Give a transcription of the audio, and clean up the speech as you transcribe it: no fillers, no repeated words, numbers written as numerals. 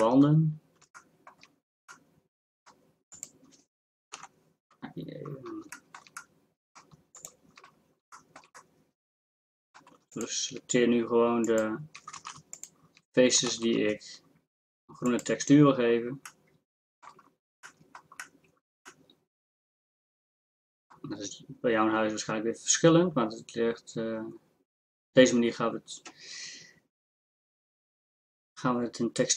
Roland. We selecteren nu gewoon de faces die ik een groene textuur wil geven. Dat is bij jou in huis waarschijnlijk weer verschillend, maar het ligt, op deze manier gaan we het in tekst